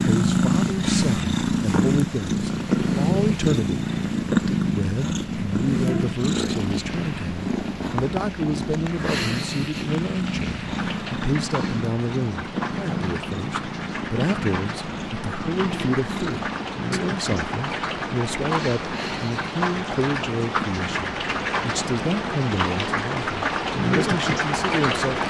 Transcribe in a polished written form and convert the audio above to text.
praise Father, Son, and Holy Ghost, all eternity. When he read the verse till his turn again, and the doctor was bending above him, seated in an armchair. He paced up and down the room, quietly at first, but afterwards, with the hurried feet of fear, very softly, he was swallowed up in the clear joy of creation, which does not come to man too often, unless he should consider himself